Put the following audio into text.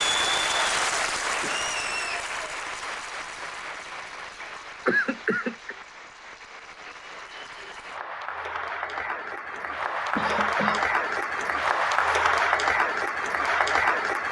(no speech)